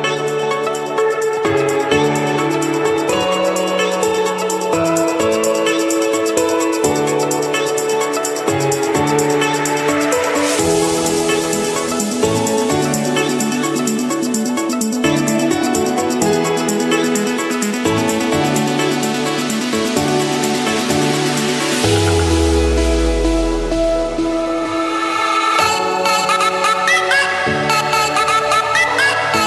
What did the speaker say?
(no speech)